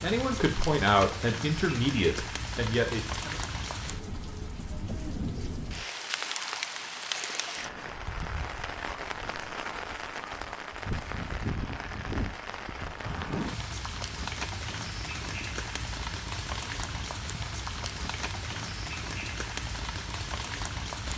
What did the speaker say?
Anyone could point out an intermediate and yet a...